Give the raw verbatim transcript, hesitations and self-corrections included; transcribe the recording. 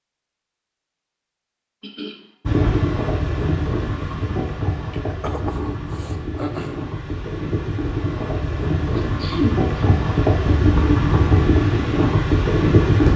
(no speech)